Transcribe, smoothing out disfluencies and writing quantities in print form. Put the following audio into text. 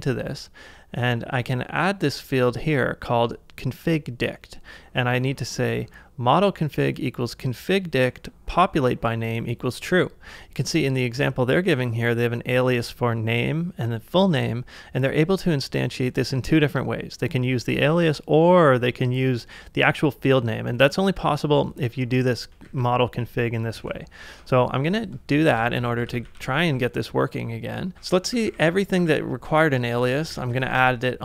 to this, and I can add this field here called config_dict, and I need to say model config equals config_dict populate by name equals true. You can see in the example they're giving here, they have an alias for name and the full name, and they're able to instantiate this in two different ways. They can use the alias or they can use the actual field name, and that's only possible if you do this model config in this way. So I'm going to do that in order to try and get this working again. So let's see everything that required an alias. I'm going to add it